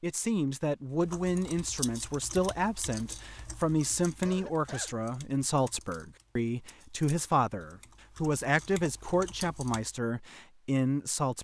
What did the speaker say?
It seems that woodwind instruments were still absent from the symphony orchestra in Salzburg. To his father, who was active as court chapelmeister in Salzburg.